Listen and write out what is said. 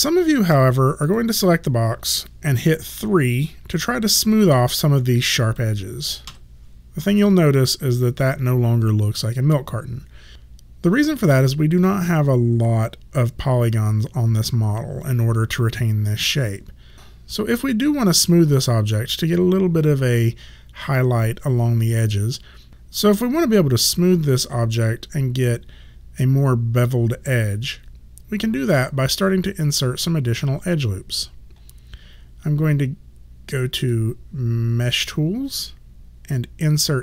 Some of you, however, are going to select the box and hit 3 to try to smooth off some of these sharp edges. The thing you'll notice is that no longer looks like a milk carton. The reason for that is we do not have a lot of polygons on this model in order to retain this shape. So if we do want to smooth this object to get a little bit of a highlight along the edges, so if we want to be able to smooth this object and get a more beveled edge, we can do that by starting to insert some additional edge loops. I'm going to go to Mesh Tools and Insert